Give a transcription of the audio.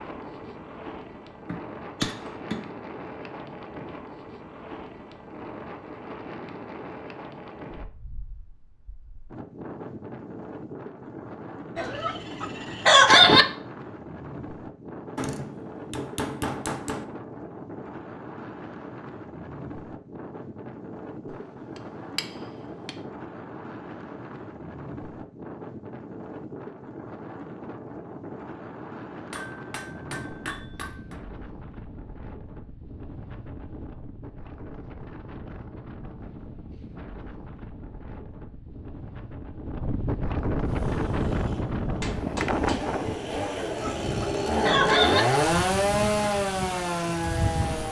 (no speech)